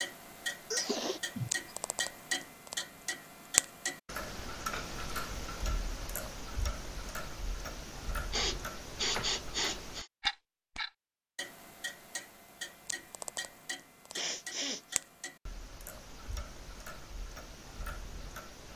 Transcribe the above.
(no speech)